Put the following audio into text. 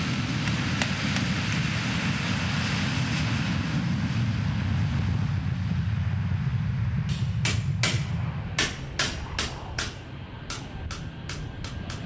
(no speech)